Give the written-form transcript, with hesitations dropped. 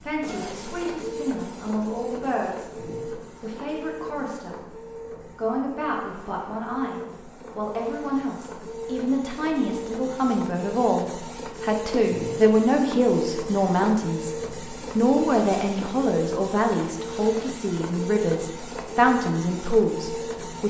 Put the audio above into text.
Fancy the sweetest singer among all the birds, the favorite chorister, going about with but one eye, while everyone else, even the tiniest little hummingbird of all, had two. There were no hills nor mountains, nor were there any hollows or valleys to hold the seas and rivers, fountains and pools,